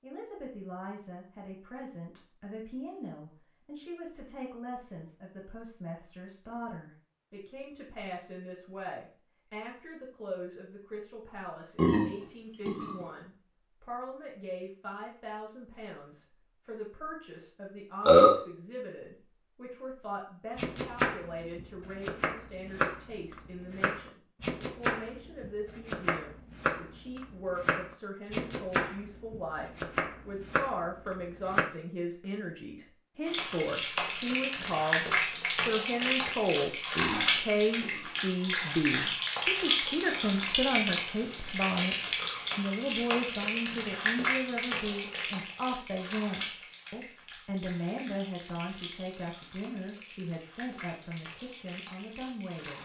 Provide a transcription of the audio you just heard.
Elizabeth Eliza had a present of a piano, and she was to take lessons of the postmaster's daughter. It came to pass in this way. After the close of the Crystal Palace in 1851, Parliament gave £5,000 for the purchase of the objects exhibited, which were thought best calculated to raise the standard of taste in the nation. The formation of this museum, the chief work of Sir Henry Cole's useful life, was far from exhausting his energies. Henceforth he was called Sir Henry Cole, K.C.B. Mrs. Peterkin stood on her caped bonnet, and the little boys got into their India rubber boots, and off they went. And Amanda had gone to take out the dinner she had sent up from the kitchen on the dumbwaiter.